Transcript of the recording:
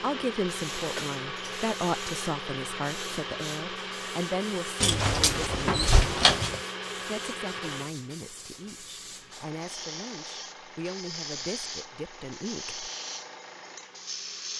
"I'll give him some port wine. That ought to soften his heart," said the Earl, "and then we'll see how he is in the evening." That's exactly 9 minutes to each. And as for lunch, we only have a biscuit dipped in ink.